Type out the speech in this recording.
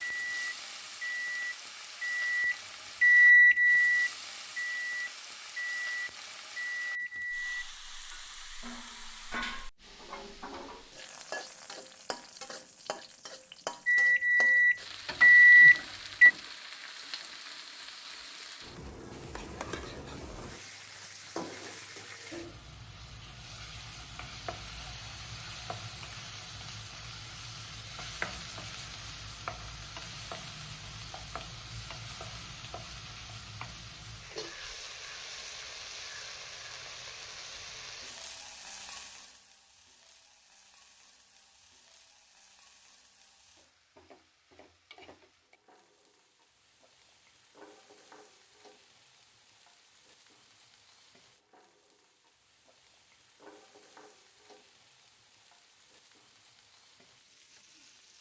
(no speech)